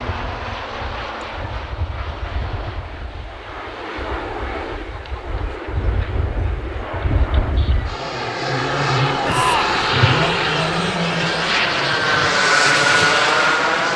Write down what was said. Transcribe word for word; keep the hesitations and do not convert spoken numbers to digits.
(no speech)